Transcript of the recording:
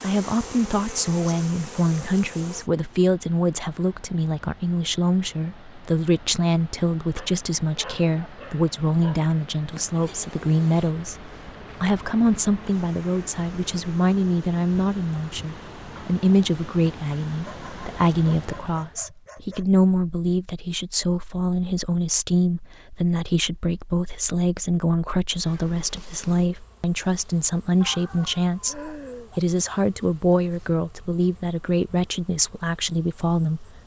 I have often thought so when, in foreign countries, where the fields and woods have looked to me like our English Loamshire, the rich land tilled with just as much care, the woods rolling down the gentle slopes of the green meadows. I have come on something by the roadside which has reminded me that I am not in Loamshire, an image of a great agony, the agony of the cross. He could no more believe that he should so fall in his own esteem than that he should break both his legs and go on crutches all the rest of his life, and trust in some unshapen chance. It is as hard to a boy or a girl to believe that a great wretchedness will actually befall them